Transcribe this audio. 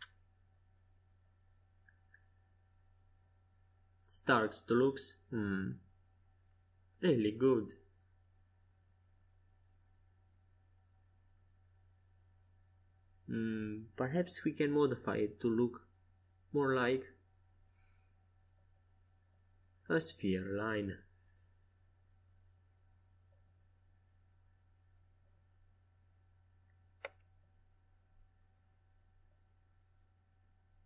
Starks looks really good. Perhaps we can modify it to look more like a sphere line.